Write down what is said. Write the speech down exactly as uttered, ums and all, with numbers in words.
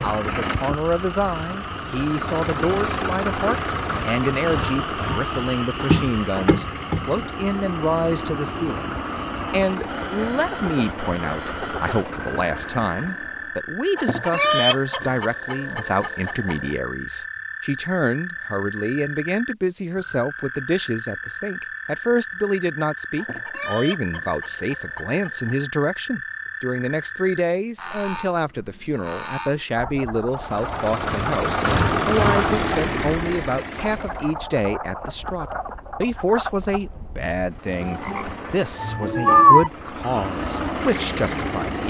Out of the corner of his eye, he saw the doors slide apart and an air jeep, bristling with machine guns, float in and rise to the ceiling. And let me point out, I hope for the last time, that we discuss matters directly without intermediaries. She turned hurriedly and began to busy herself with the dishes at the sink. At first, Billy did not speak, or even vouchsafe a glance in his direction. During the next three days, until after the funeral at the shabby little South Boston house, Eliza spent only about half of each day at the Strata. Bay Force was a bad thing. This was a good cause, which justified